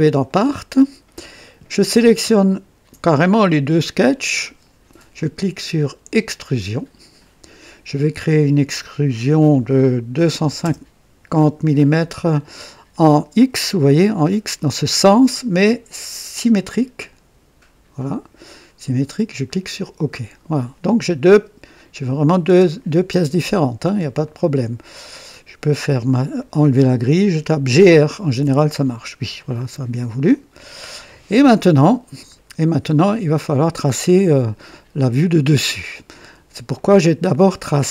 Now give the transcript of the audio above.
Je vais dans Part, je sélectionne carrément les deux sketchs, je clique sur Extrusion, je vais créer une extrusion de 250 mm en X, vous voyez, en X dans ce sens, mais symétrique. Voilà, symétrique, je clique sur OK. Voilà, donc j'ai vraiment deux pièces différentes, hein, il n'y a pas de problème. Je peux faire enlever la grille, je tape GR, en général ça marche, oui, voilà, ça a bien voulu. Et maintenant, il va falloir tracer la vue de dessus. C'est pourquoi j'ai d'abord tracé